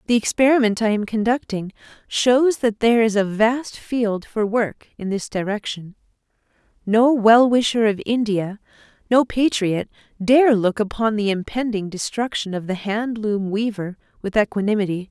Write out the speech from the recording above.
The experiment I am conducting shows that there is a vast field for work in this direction. No well-wisher of India, no patriot, dare look upon the impending destruction of the hand-loom weaver with equanimity.